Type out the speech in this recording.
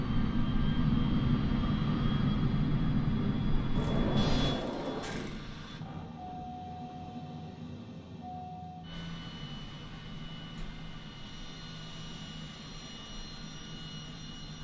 (no speech)